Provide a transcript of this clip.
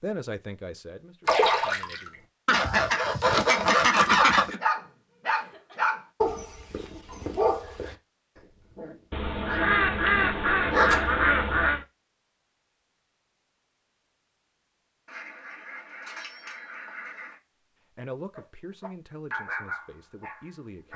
Then, as I think I said, Mr. and a look of piercing intelligence in his face that would easily